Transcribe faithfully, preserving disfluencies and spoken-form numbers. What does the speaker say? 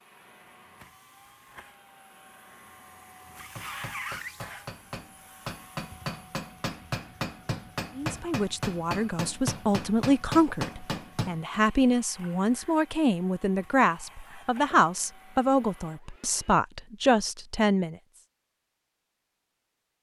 Means by which the water ghost was ultimately conquered, and happiness once more came within the grasp of the House of Oglethorpe. Spot just ten minutes.